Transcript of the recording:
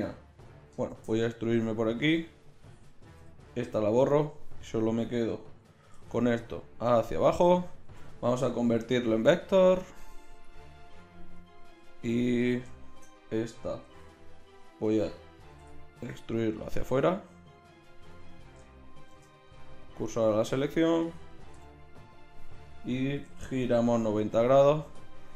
Bueno, voy a destruirme por aquí. Esta la borro. Solo me quedo con esto hacia abajo. Vamos a convertirlo en vector. Y esta voy a destruirlo hacia afuera. Cursor a la selección. Y giramos 90 grados